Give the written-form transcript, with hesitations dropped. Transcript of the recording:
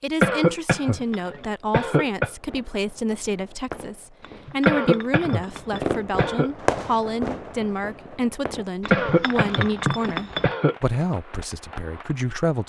It is interesting to note that all France could be placed in the state of Texas, and there would be room enough left for Belgium, Holland, Denmark, and Switzerland, one in each corner. But how, persisted Barry, could you travel